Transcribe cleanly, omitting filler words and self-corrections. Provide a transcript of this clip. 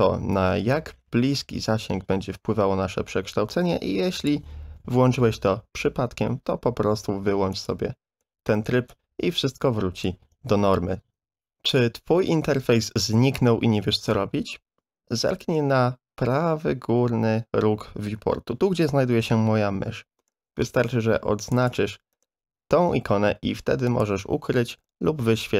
to, na jak bliski zasięg będzie wpływało nasze przekształcenie i jeśli włączyłeś to przypadkiem, to po prostu wyłącz sobie ten tryb i wszystko wróci do normy. Czy twój interfejs zniknął i nie wiesz co robić? Zerknij na prawy górny róg viewportu, tu gdzie znajduje się moja mysz. Wystarczy, że odznaczysz tą ikonę i wtedy możesz ukryć lub wyświetlić